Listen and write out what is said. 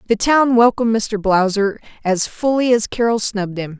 The town welcomed Mr. Blauser as fully as Carol snubbed him.